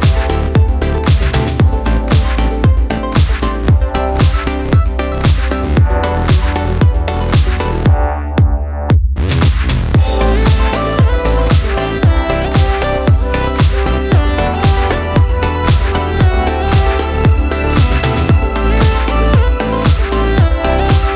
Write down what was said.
(no speech)